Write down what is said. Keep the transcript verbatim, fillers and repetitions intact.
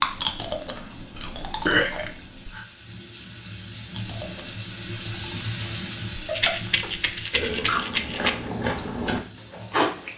(no speech)